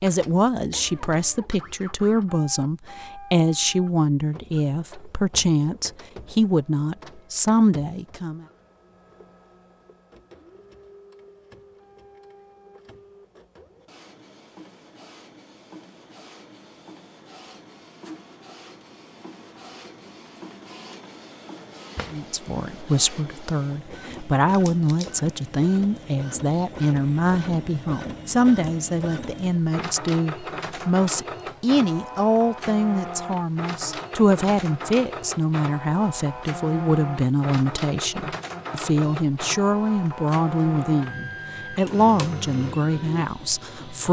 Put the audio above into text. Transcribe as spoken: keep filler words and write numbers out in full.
As it was, she pressed the picture to her bosom, as she wondered if, perchance, he would not some day come out. For it, whispered a third, but I wouldn't let such a thing as that enter my happy home. Some days they let the inmates do most any old thing that's harmless. To have had him fixed, no matter how effectively, would have been a limitation. To feel him surely and broadly within, at large in the great house,